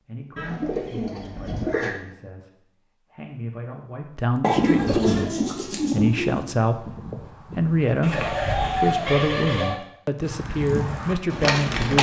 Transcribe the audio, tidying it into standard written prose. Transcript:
And he grabs the Canadian license and he says, "Hang me if I don't wipe down the street with you." And he shouts out, "Henrietta, here's Brother William." Disappeared. Mr. Bennett